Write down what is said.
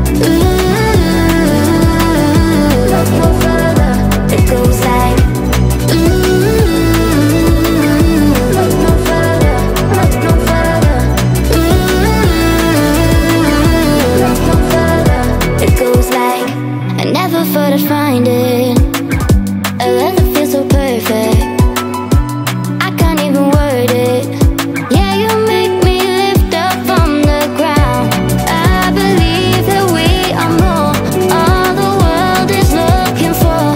Look no further, it goes like look no further, look no further. Look no further, it goes like I never thought I'd find it, a love that feels so perfect. I can't even word it. Yeah, you make me lift up from the ground. I believe that we are more, all the world is looking for.